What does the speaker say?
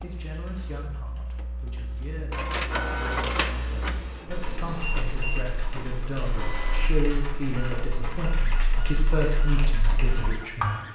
His generous young heart, which had yearned after Theodosia, had sunk into the breast with a dull, chill feeling of disappointment at his first meeting with the rich man.